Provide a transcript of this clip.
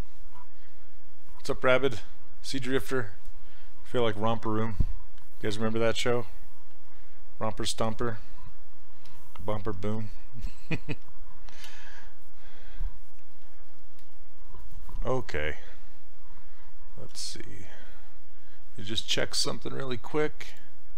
What's up, Rabid? Sea Drifter? I feel like Romper Room. You guys remember that show? Romper Stomper? Bumper Boom? Okay. Let's see. You just check something really quick.